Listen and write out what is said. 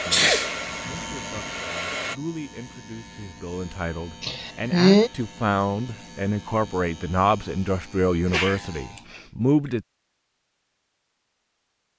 Dooley introduced his bill entitled An Act to Found and Incorporate the Knobs Industrial University, moved its